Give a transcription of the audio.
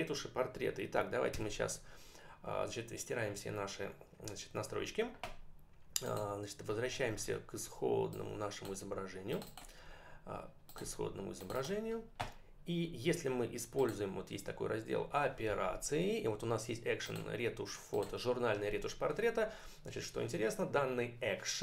ретуши портрета. Итак, давайте мы сейчас стираем все наши настройки. Возвращаемся к исходному нашему изображению. И если мы используем, вот есть такой раздел операции, и вот у нас есть Action, ретушь фото, журнальный ретушь портрета, значит, что интересно, данный Action